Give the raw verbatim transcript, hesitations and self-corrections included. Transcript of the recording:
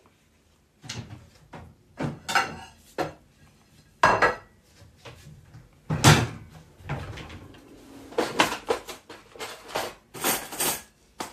(no speech)